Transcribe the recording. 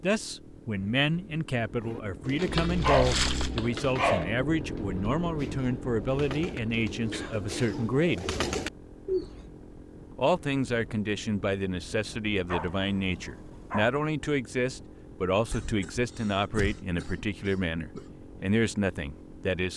Thus, when men and capital are free to come and go, it results in average or normal return for ability and agents of a certain grade. All things are conditioned by the necessity of the divine nature, not only to exist, but also to exist and operate in a particular manner. And there is nothing that is